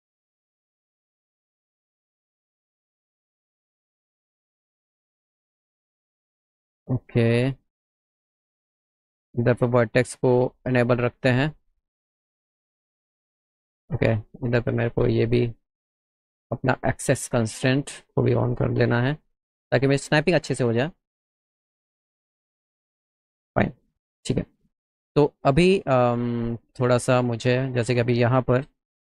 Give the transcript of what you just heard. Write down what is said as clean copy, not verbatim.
Okay, इधर पे vertex को इनेबल रखते हैं। ओके, इधर पे मेरे को ये भी अपना एक्सेस कंस्ट्रेंट को भी ऑन कर लेना है ताकि मेरी स्नैपिंग अच्छे से हो जाए। फाइन, ठीक है। तो अभी थोड़ा सा मुझे, जैसे कि अभी यहाँ पर